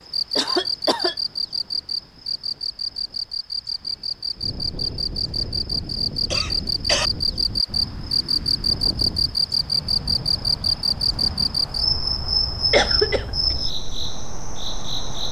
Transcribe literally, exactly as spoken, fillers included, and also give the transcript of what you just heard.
(no speech)